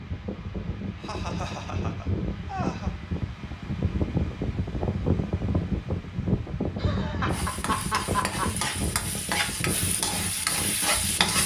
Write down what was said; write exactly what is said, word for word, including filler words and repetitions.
(no speech)